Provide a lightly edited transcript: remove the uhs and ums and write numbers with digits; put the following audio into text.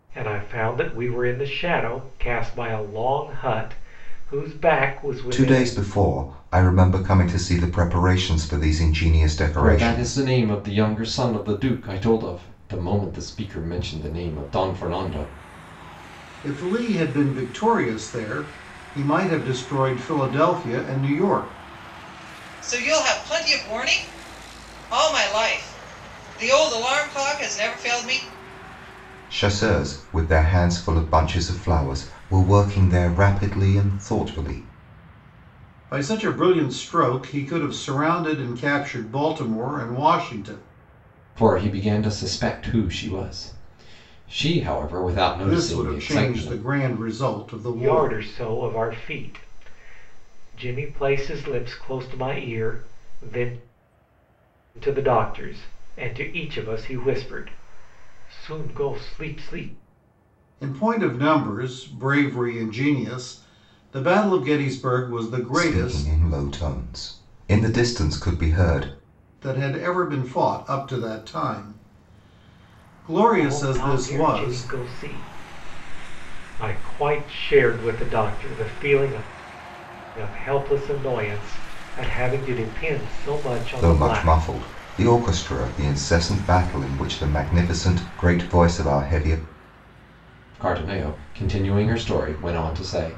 and I found that we were in the shadow cast by a long hut, whose back was within... 2 days before, I remember coming to see the preparations for these ingenious decorations. That is the name of the younger son of the Duke I told of, the moment the speaker mentioned the name of Don Fernando. If Lee had been victorious there, he might have destroyed Philadelphia and New York. So you'll have plenty of warning? All my life. The old alarm clock has never failed me. Chasseurs, with their hands full of bunches of flowers, were working there rapidly and thoughtfully. By such a brilliant stroke, he could have surrounded and captured Baltimore and Washington. For he began to suspect who she was. She, however, without noticing this would have changed the grand result of the war. Yard or so of our feet. Jimmy placed his lips close to my ear, then to the doctor's, and to each of us he whispered, "Soon go sleep, sleep." In point of numbers, bravery, and genius, the Battle of Gettysburg was the greatest, speaking in low tones, in the distance could be heard, that had ever been fought up to that time. Glorious as this was, go see. I quite shared with the doctor the feeling of helpless annoyance at having to depend so much on the black. Muffled, the orchestra of the incessant battle in which the magnificent, great voice of our heavier... Cardenio, continuing her story, went on to say,